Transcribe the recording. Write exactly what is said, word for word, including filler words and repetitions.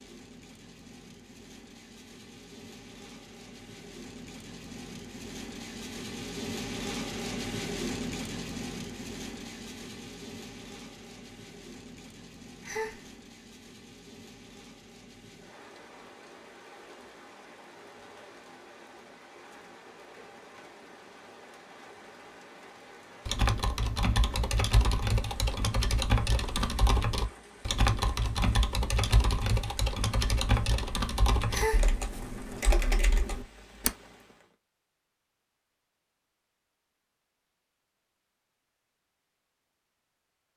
(no speech)